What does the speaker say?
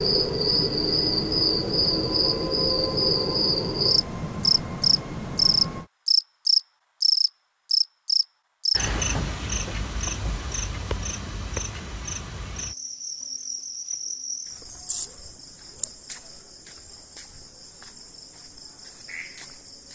(no speech)